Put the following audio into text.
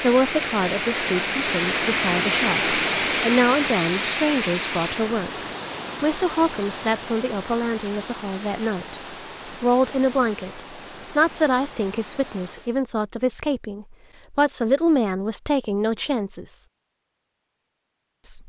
There was a cart of the 3 Peetons beside the shop, and now and then strangers brought her work. Mr. Hawkins slept on the upper landing of the hall that night, rolled in a blanket. Not that I think his witness even thought of escaping, but the little man was taking no chances.